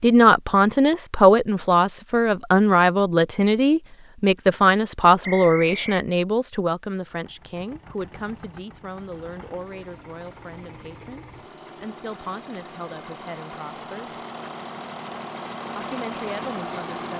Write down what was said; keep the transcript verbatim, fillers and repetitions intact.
Did not Pontanus, poet and philosopher of unrivaled Latinity, make the finest possible oration at Naples to welcome the French king, who had come to dethrone the learned orator's royal friend and patron? And still Pontanus held up his head and prospered. Documentary evidence of this